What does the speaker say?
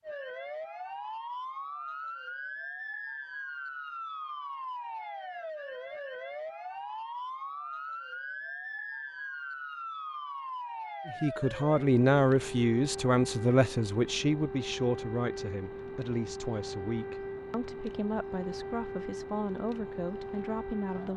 He could hardly now refuse to answer the letters which she would be sure to write to him at least twice a week. To pick him up by the scruff of his fallen overcoat and drop him out of the